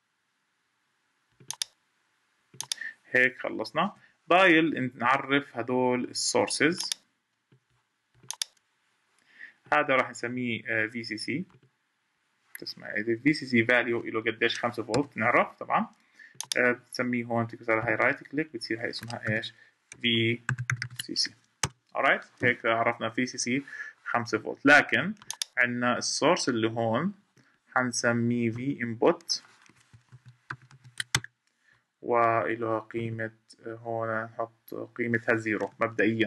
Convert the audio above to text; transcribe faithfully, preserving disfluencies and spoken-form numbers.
هيك خلصنا. ضايل نعرف هدول السورسز. هذا راح نسميه في سي سي. تسمع اذا في سي سي فاليو له قديش خمسة فولت نعرف طبعا. بتسميه هون بتكسر هاي رايت كليك بتصير هاي اسمها ايش؟ في سي سي. alright هيك عرفنا في سي سي خمسة فولت. لكن عندنا السورس اللي هون حنسميه في انبوت وإله قيمة هون نحط قيمتها زيرو مبدئيا.